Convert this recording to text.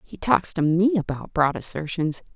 He talks to me about broad assertions.